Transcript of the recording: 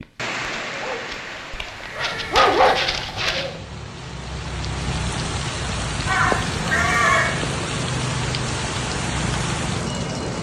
(no speech)